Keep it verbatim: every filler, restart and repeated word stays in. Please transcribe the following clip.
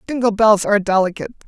Jingle bells are delicate.